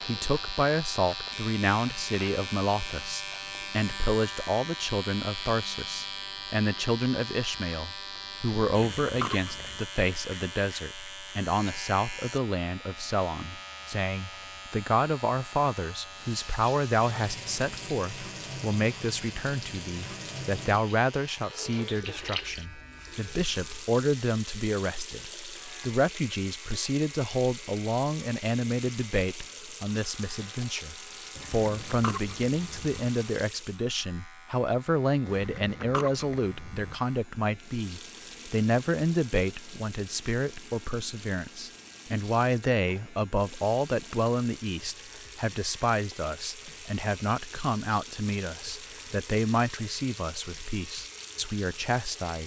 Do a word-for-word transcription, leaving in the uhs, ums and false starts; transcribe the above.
he took by assault the renowned city of Miletus, and pillaged all the children of Tharsus, and the children of Ishmael, who were over against the face of the desert, and on the south of the land of Celon, saying, The God of our fathers, whose power thou hast set forth, will make this return to thee, that thou rather shalt see their destruction. The bishop ordered them to be arrested. The refugees proceeded to hold a long and animated debate on this misadventure, for from the beginning to the end of their expedition, however languid and irresolute their conduct might be, they never in debate wanted spirit or perseverance, and why they, above all that dwell in the east, have despised us, and have not come out to meet us, that they might receive us with peace. We are chastised